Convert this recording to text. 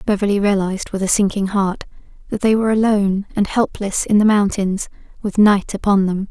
Beverly realized with a sinking heart that they were alone and helpless in the mountains, with night upon them.